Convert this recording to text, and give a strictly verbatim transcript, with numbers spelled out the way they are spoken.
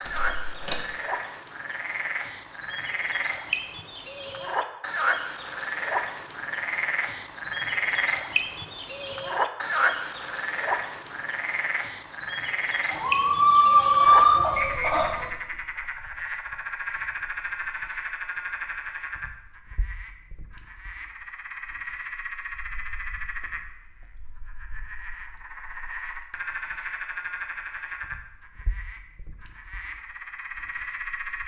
(no speech)